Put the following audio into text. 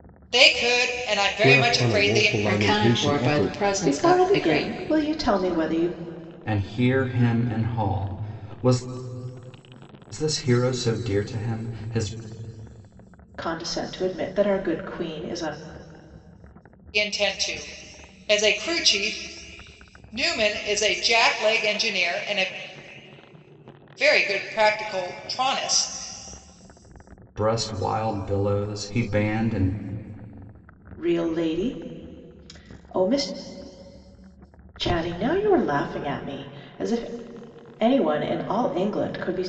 They could, and I'm very much Work on a afraid they local Accounted lamentation for by the effort. presence Before of we the begin, grain. will you tell me whether you and hear him in hall. Was this hero so dear to him, his condescend to admit that our good queen is intend to. As a crew chief, Newman is a jackleg engineer and a very good practical tronist. breast wild billows he banned and real lady? Oh, Miss Channing, now you are laughing at me, as if anyone in all England could be